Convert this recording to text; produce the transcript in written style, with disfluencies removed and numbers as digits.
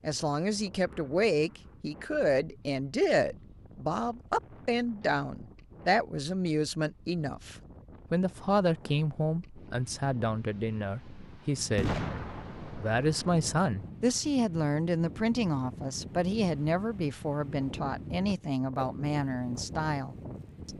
As long as he kept awake, he could, and did, bob up and down. That was amusement enough. When the father came home and sat down to dinner, he said, "Where is my son?" This he had learned in the printing office, but he had never before been taught anything about manner and style.